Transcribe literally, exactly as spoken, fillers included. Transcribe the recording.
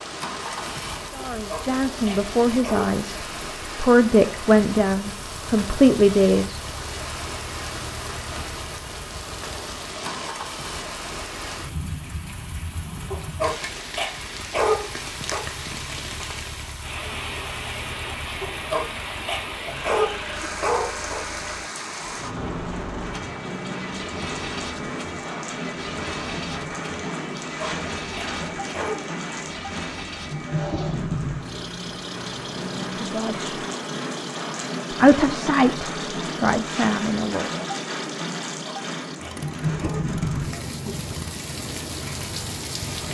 Stars dancing before his eyes, poor Dick went down, completely dazed. Out of sight, cried Sam in a whisper.